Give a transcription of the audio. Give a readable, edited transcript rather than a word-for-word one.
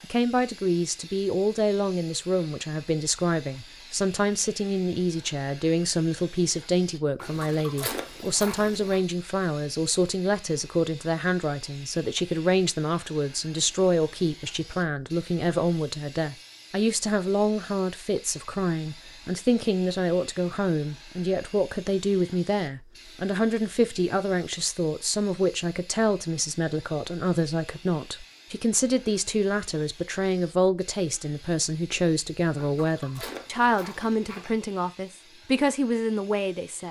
I came by degrees to be all day long in this room which I have been describing, sometimes sitting in the easy chair doing some little piece of dainty work for my lady, or sometimes arranging flowers or sorting letters according to their handwriting so that she could arrange them afterwards and destroy or keep as she planned, looking ever onward to her death. I used to have long hard fits of crying, and thinking that I ought to go home, and yet what could they do with me there? And 150 other anxious thoughts, some of which I could tell to Mrs. Medlicott and others I could not. She considered these 2 latter as betraying a vulgar taste in the person who chose to gather or wear them. Child had come into the printing office, because he was in the way, they said.